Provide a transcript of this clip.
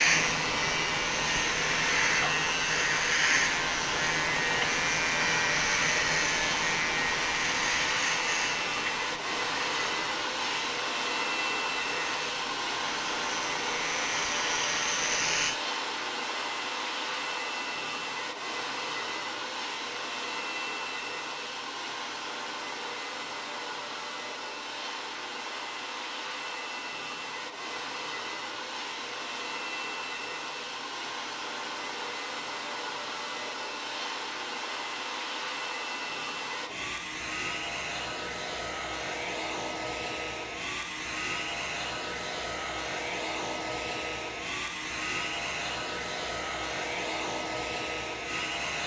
(no speech)